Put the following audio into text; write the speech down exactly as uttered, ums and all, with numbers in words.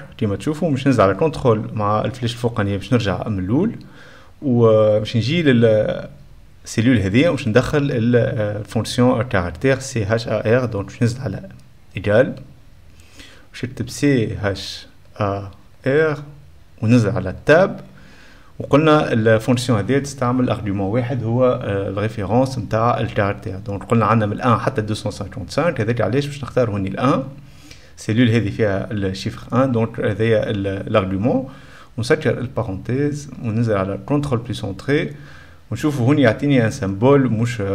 كما تشوفوا باش نزل على كنترول مع الفلاش الفوقانيه باش نرجع من الاول وباش نجي للسيلول هذه باش ندخل الفونكسيون كاركتير سي هاش ا ار. دونك باش نزل على ايجال باش نكتب سي هاش ا ار وننزل على التاب. وقلنا الفونكسيون هذه تستعمل ارغيومون واحد هو الريفيرونس نتاع الكاركتير. دونك قلنا عندنا من واحد حتى مئتين وخمسة وخمسين هذاك علاش باش نختار هوني الواحد سيلول هذه فيها الشيفر واحد. دونك هذايا الارغيومون ونسكر البارونتيز وننزل على كنترول بلس سونتري ونشوفوا هوني يعطيني ان سيمبول مش